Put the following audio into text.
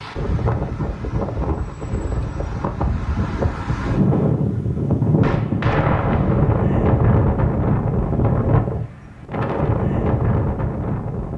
(no speech)